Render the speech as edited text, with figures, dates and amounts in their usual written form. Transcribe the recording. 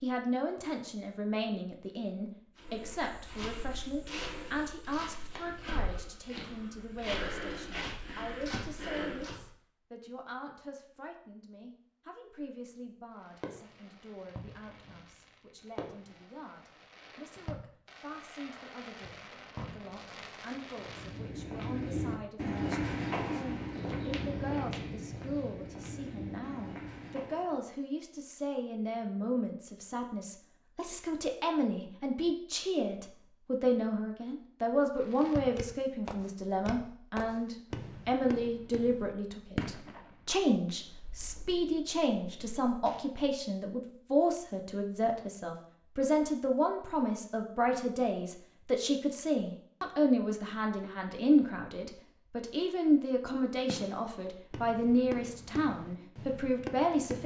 He had no intention of remaining at the inn, except for refreshment, and he asked for a carriage to take him to the railway station. I wish to say, miss, that your aunt has frightened me. Having previously barred the second door of the outhouse, which led into the yard, Mr. Rook fastened the other door, the lock and bolts of which were on the side of the kitchen. Oh, if the girls at the school were to see her now, the girls who used to say in their moments of sadness, "Let us go to Emily and be cheered," would they know her again? There was but one way of escaping from this dilemma, and Emily deliberately took it. Change, speedy change to some occupation that would force her to exert herself, presented the one promise of brighter days that she could see. Not only was the hand-in-hand inn crowded, but even the accommodation offered by the nearest town had proved barely sufficient